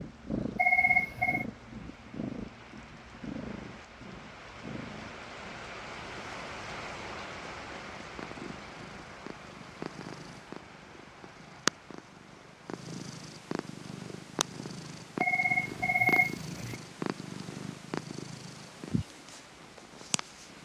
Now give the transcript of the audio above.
(no speech)